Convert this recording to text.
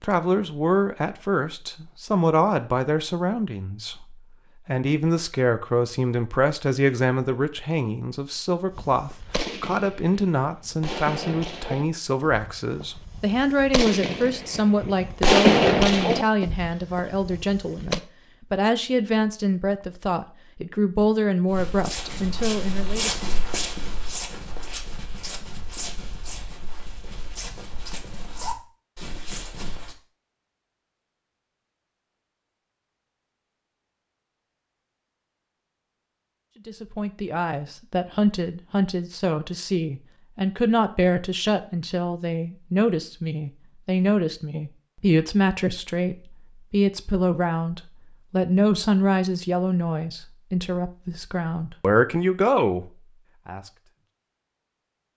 Travelers were at first somewhat awed by their surroundings, and even the Scarecrow seemed impressed as he examined the rich hangings of silver cloth caught up into knots and fastened with tiny silver axes. The handwriting was at first somewhat like the delicate Roman Italian hand of our elder gentlewomen, but as she advanced in breadth of thought it grew bolder and more abrupt, until in her latest... to disappoint the eyes that hunted so to see, and could not bear to shut until they noticed me. Be its mattress straight, be its pillow round, let no sunrise's yellow noise interrupt this ground. "Where can you go?" asked